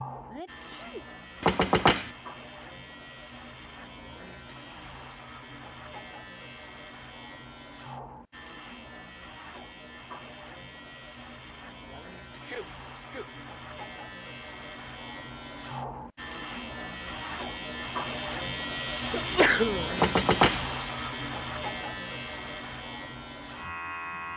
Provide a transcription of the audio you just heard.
Achoo! Shoot! Shoot!